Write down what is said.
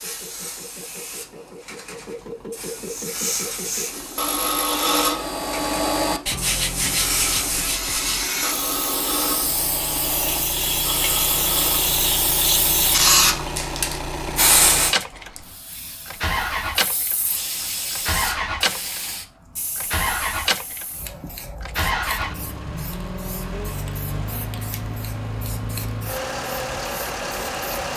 (no speech)